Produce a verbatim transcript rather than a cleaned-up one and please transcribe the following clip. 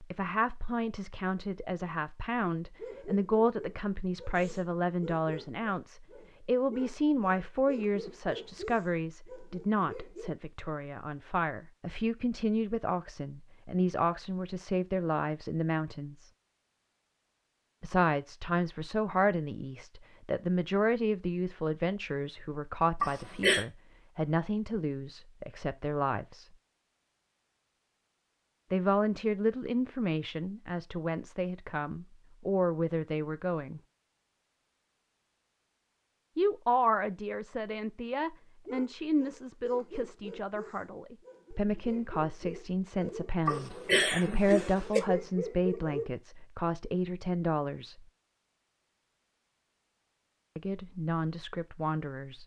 If a half pint is counted as a half pound, and the gold at the company's price of eleven dollars an ounce, it will be seen why four years of such discoveries did not set Victoria on fire. A few continued with oxen, and these oxen were to save their lives in the mountains. Besides, times were so hard in the East that the majority of the youthful adventurers who were caught by the fever had nothing to lose except their lives. They volunteered little information as to whence they had come or whither they were going. "You are a dear," said Anthea, and she and Missus Biddle kissed each other heartily. Pemmican cost sixteen cents a pound, and a pair of Duffel Hudson's Bay blankets cost eight or ten dollars. Ragged, nondescript wanderers,